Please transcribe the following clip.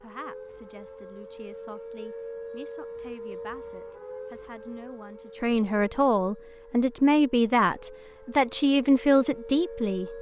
"Perhaps," suggested Lucia softly, "Miss Octavia Bassett has had no one to train her at all, and it may be that she even feels it deeply.